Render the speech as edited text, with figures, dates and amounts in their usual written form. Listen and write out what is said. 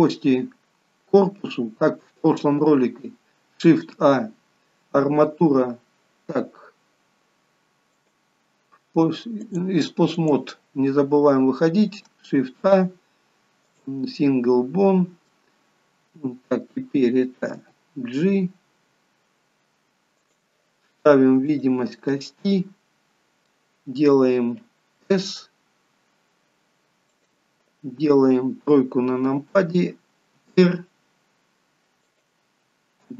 кости корпусу, как в прошлом ролике, Shift-A, арматура, так, из POS-Mod не забываем выходить, Shift-A, Single Bone, так, теперь это G, ставим видимость кости, делаем S, делаем тройку на нампаде, R,